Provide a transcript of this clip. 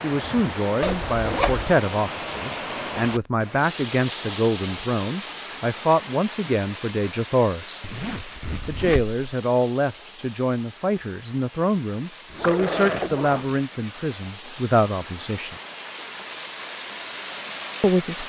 He was soon joined by a quartette of officers, and with my back against the golden throne, I fought once again for Dejothoros. The jailers had all left to join the fighters in the throne room, so we searched the labyrinthine prison without opposition. What was his